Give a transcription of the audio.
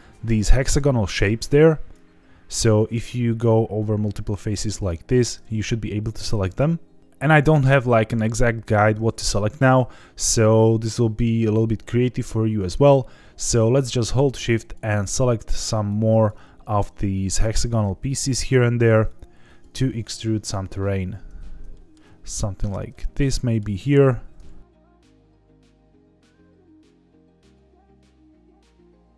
these hexagonal shapes there. So if you go over multiple faces like this, you should be able to select them. And I don't have like an exact guide what to select now, so this will be a little bit creative for you as well. So let's just hold shift and select some more of these hexagonal pieces here and there to extrude some terrain. Something like this maybe here.